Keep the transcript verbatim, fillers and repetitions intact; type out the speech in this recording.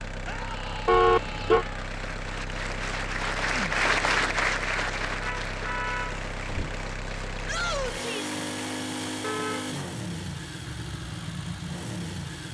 (no speech)